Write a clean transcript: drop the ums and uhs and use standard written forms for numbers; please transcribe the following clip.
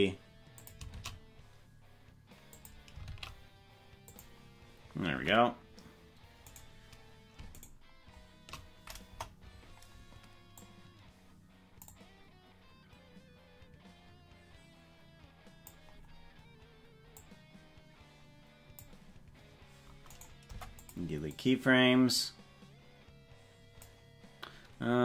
There we go. Delete keyframes.